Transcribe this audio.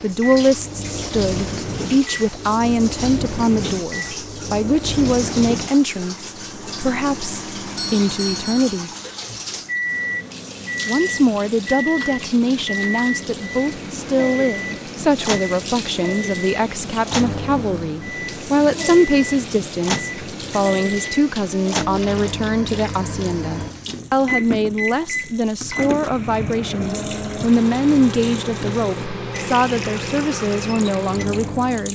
The duellists stood, each with eye intent upon the door, by which he was to make entrance, perhaps into eternity. Once more the double detonation announced that both still lived. Such were the reflections of the ex-captain of cavalry, while at some paces' distance, following his two cousins on their return to the hacienda. The bell had made less than a score of vibrations when the men engaged at the rope saw that their services were no longer required.